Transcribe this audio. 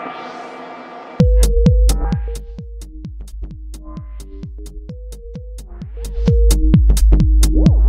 (no speech)